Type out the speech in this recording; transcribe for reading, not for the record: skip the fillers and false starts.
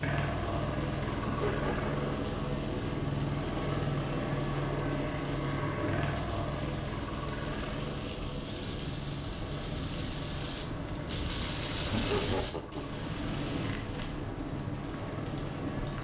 (no speech)